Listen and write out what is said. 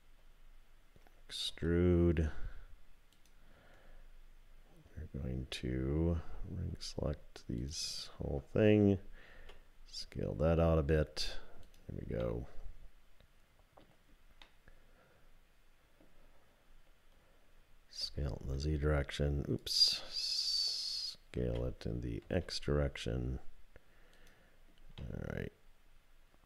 extrude. We're going to ring select these whole thing, scale that out a bit. There we go. Scale in the Z direction. Oops. Scale it in the X direction. All right.